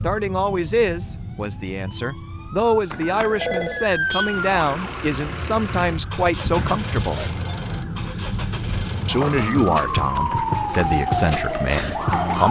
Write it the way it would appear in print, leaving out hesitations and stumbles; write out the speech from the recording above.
"Starting always is," was the answer. Though, as the Irishman said, coming down isn't sometimes quite so comfortable. "Soon as you are, Tom," said the eccentric man.